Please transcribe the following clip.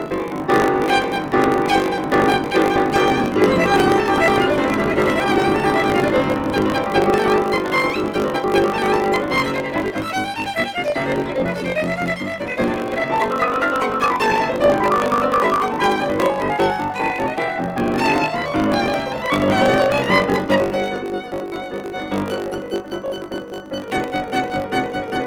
(no speech)